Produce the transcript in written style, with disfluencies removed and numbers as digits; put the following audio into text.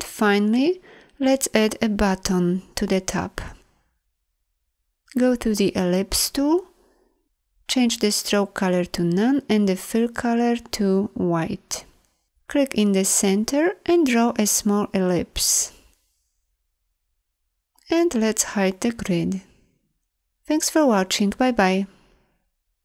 Finally, let's add a button to the top. Go to the ellipse tool, change the stroke color to none and the fill color to white. Click in the center and draw a small ellipse. And let's hide the grid. Thanks for watching, bye bye.